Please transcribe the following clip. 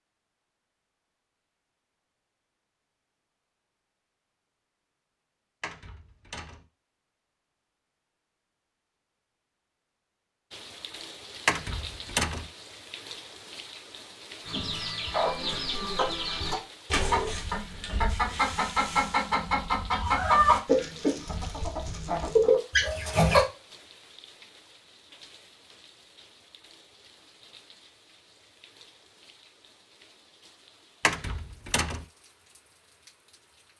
(no speech)